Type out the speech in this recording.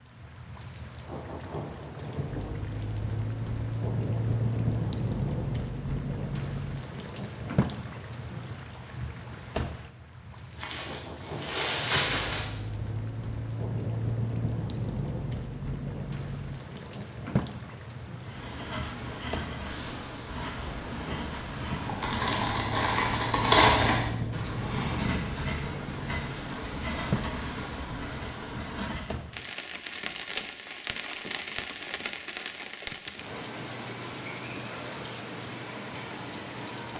(no speech)